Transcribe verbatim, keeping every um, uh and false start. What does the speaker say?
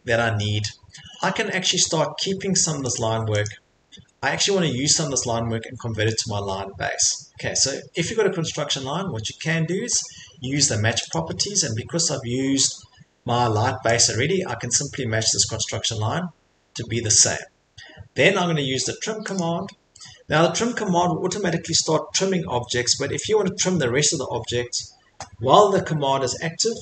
that I need, I can actually start keeping some of this line work. I actually want to use some of this line work and convert it to my line base. Okay, so if you've got a construction line, what you can do is use the match properties, and because I've used my light base already, I can simply match this construction line to be the same. Then I'm going to use the trim command. Now the trim command will automatically start trimming objects, but if you want to trim the rest of the objects while the command is active,